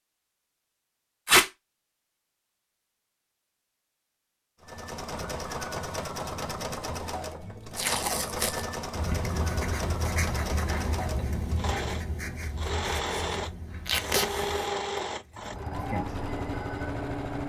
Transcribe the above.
(no speech)